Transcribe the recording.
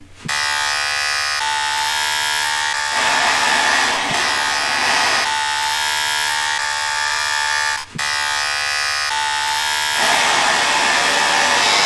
(no speech)